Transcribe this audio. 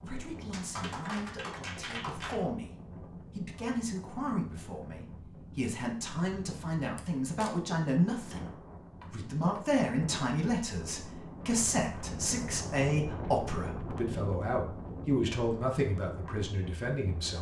Frederick Larsen arrived at the Glantier before me. He began his inquiry before me. He has had time to find out things about which I know nothing. Read them up there in tiny letters. Cassette 6A Opera. But fellow out. He was told nothing about the prisoner defending himself.